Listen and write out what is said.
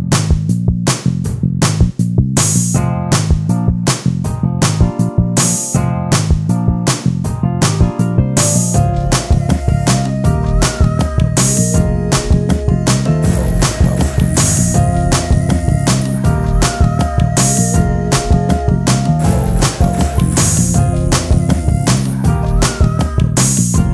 (no speech)